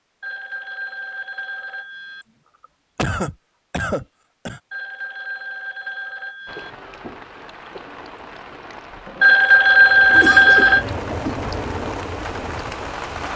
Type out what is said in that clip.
(no speech)